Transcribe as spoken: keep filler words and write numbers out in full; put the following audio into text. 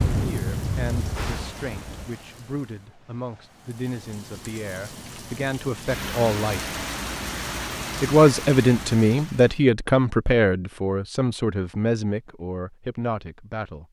Fear and restraint which brooded amongst the denizens of the air began to affect all life. It was evident to me that he had come prepared for some sort of mesmic or hypnotic battle.